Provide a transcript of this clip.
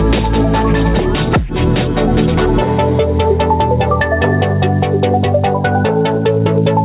(no speech)